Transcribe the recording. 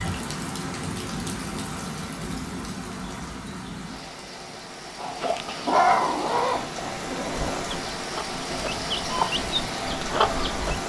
(no speech)